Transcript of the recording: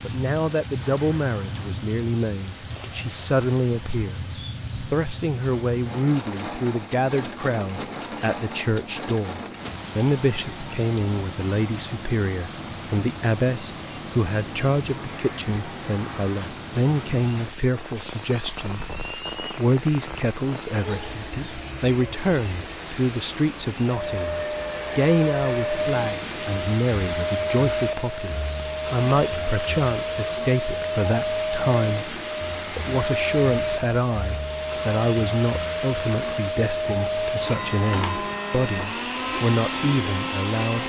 But now that the double marriage was nearly made, she suddenly appeared, thrusting her way rudely through the gathered crowd at the church door. Then the Bishop came in with the Lady Superior and the Abbess who had charge of the kitchen, and I left. Then came the fearful suggestion, were these kettles ever heated? They returned through the streets of Nottingham, gay now with flags and merry with a joyful populace. I might perchance escape it for that time, but what assurance had I that I was not ultimately destined to such an end? Bodies were not even allowed